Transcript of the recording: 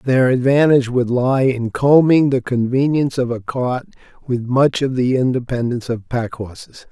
Their advantage would lie in combing the convenience of a cart with much of the independence of pack horses.